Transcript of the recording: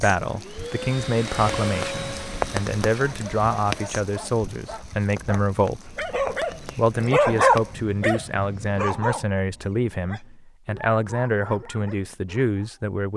battle, the kings made proclamations, and endeavored to draw off each other's soldiers, and make them revolt. While Demetrius hoped to induce Alexander's mercenaries to leave him, and Alexander hoped to induce the Jews that were